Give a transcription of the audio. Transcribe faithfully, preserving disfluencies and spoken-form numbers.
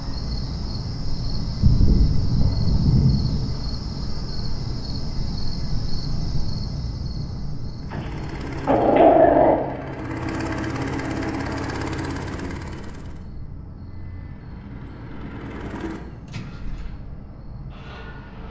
(no speech)